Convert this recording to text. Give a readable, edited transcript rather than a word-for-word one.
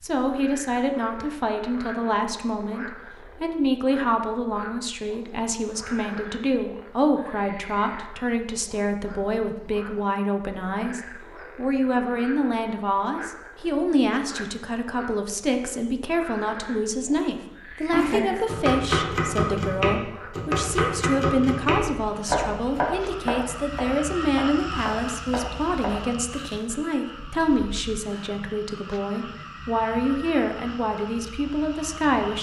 So he decided not to fight until the last moment, and meekly hobbled along the street as he was commanded to do. "Oh," cried Trot, turning to stare at the boy with big, wide-open eyes. "Were you ever in the Land of Oz? He only asked you to cut a couple of sticks and be careful not to lose his knife." "The laughing of the fish," said the girl, "which seems to have been the cause of all this trouble, indicates that there is a man in the palace who is plotting against the king's life. Tell me," she said gently to the boy, "why are you here, and why do these people of the sky wish